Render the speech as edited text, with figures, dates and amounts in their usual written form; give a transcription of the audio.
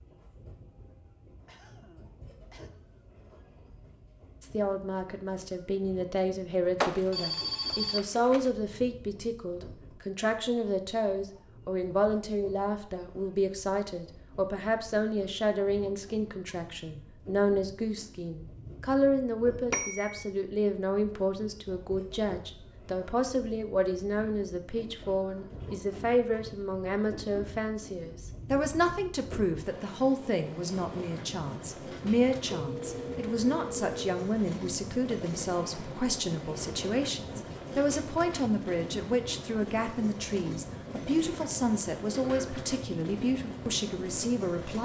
The old market must have been in the days of Herod the Builder. If the soles of the feet be tickled, contraction of the toes, or involuntary laughter will be excited, or perhaps only a shuddering and skin contraction, known as goose skin. Colour in the Whippet is absolutely of no importance to a good judge, though possibly what is known as the peach fawn is the favourite among amateur fanciers. There was nothing to prove that the whole thing was not mere chance. Mere chance. It was not such young women who secluded themselves with questionable situations. There was a point on the bridge at which, through a gap in the trees, a beautiful sunset was always particularly beautiful. She could receive a reply